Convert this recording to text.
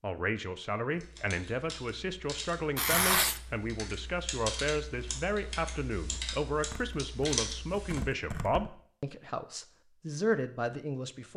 I'll raise your salary and endeavor to assist your struggling family, and we will discuss your affairs this very afternoon over a Christmas bowl of smoking bishop, Bob. House, deserted by the English before.